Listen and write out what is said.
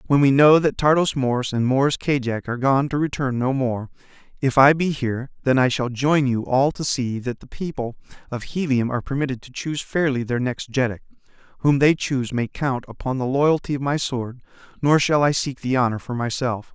When we know that Tardos Mors and Mors Kajak are gone to return no more, if I be here, then I shall join you all to see that the people of Helium are permitted to choose fairly their next Jeddak. Whom they choose may count upon the loyalty of my sword, nor shall I seek the honor for myself.